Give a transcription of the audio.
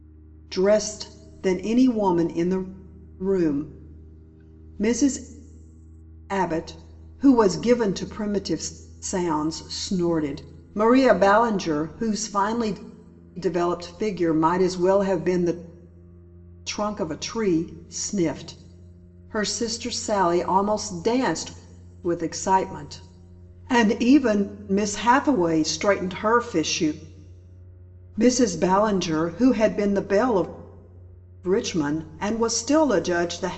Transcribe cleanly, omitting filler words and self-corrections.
dressed than any woman in the room. Mrs. Abbott, who was given to primitive sounds, snorted. Maria Ballinger, whose finely developed figure might as well have been the trunk of a tree, sniffed. Her sister Sally almost danced with excitement, and even Miss Hathaway straightened her fichu. Mrs. Ballinger, who had been the belle of Richmond and was still adjudged the